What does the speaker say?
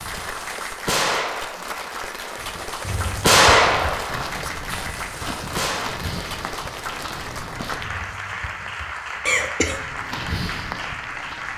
(no speech)